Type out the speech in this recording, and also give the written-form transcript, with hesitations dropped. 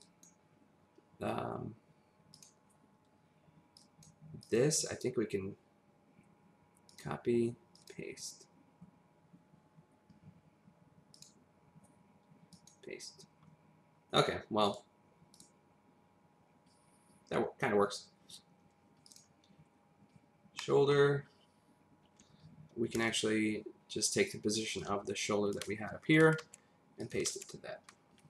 This, I think we can copy, paste. Paste. Okay, well, that kind of works. Shoulder, we can actually just take the position of the shoulder that we had up here and paste it to that.